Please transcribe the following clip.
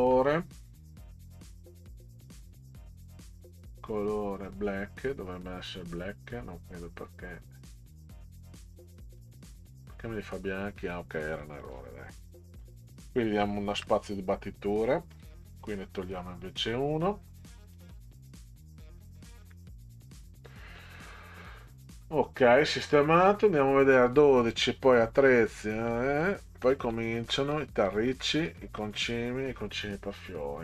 colore black, dovrebbe essere black, non vedo perché me li fa bianchi. Ah, ok, era un errore, dai. Quindi diamo uno spazio di battiture, qui ne togliamo invece uno. Ok, sistemato, andiamo a vedere a 12, poi attrezzi, poi cominciano i terricci, i concimi per fiori.